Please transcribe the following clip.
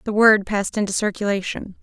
The word passed into circulation.